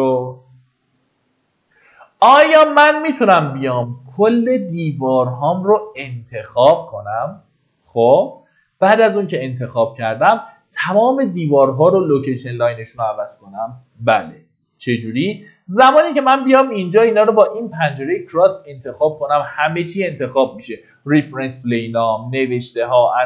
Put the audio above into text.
آیا من میتونم بیام کل دیوارهام رو انتخاب کنم؟ خب بعد از اون که انتخاب کردم تمام دیوارها رو لوکیشن لاینشون رو عوض کنم؟ بله. چجوری؟ زمانی که من بیام اینجا اینا رو با این پنجره کراس انتخاب کنم همه چی انتخاب میشه. ریفرنس پلینا، نوشته ها،